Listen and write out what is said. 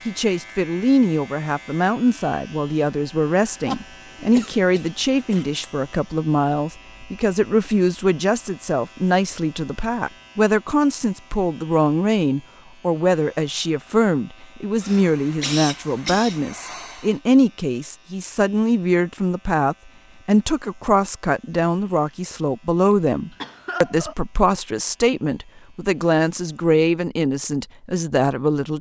He chased Fidolini over half the mountainside while the others were resting, and he carried the chafing dish for a couple of miles because it refused to adjust itself nicely to the pack. Whether Constance pulled the wrong rein, or whether, as she affirmed, it was merely his natural badness, in any case he suddenly veered from the path and took a cross-cut down the rocky slope below them. At this preposterous statement, with a glance as grave and innocent as that of a little